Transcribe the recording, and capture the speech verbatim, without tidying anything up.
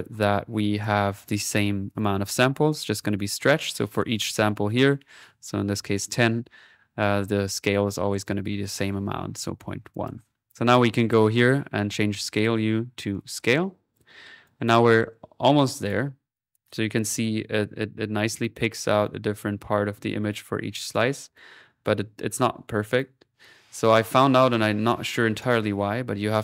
that we have the same amount of samples, just going to be stretched. So for each sample here, so in this case ten, uh, the scale is always going to be the same amount, so zero point one. So now we can go here and change scale U to scale. And now we're almost there. So you can see it, it, it nicely picks out a different part of the image for each slice, but it, it's not perfect. So I found out, and I'm not sure entirely why, but you have